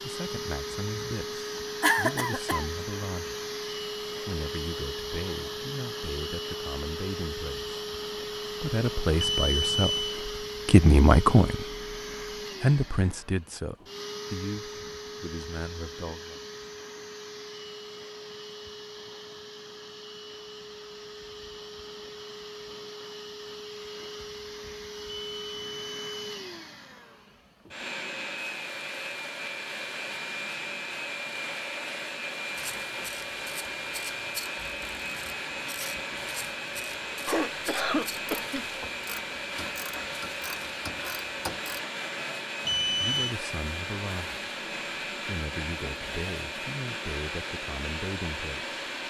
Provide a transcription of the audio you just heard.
The second maxim is this: you are the son of a Raja. Whenever you go to bathe, do not bathe at the common bathing place, but at a place by yourself. Give me my coin. And the prince did so. The youth, with his manner of dog. You are the son of a Raja. Whenever you go to bathe, do not bathe at the common bathing place,